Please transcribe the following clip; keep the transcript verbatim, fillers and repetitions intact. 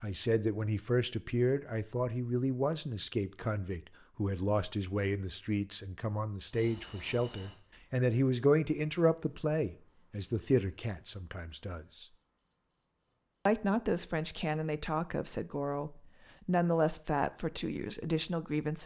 I said that when he first appeared I thought he really was an escaped convict who had lost his way in the streets and come on the stage for shelter, and that he was going to interrupt the play, as the theater cat sometimes does. "Like not those French cannon they talk of," said Goro, none the less fat for two years' additional grievances.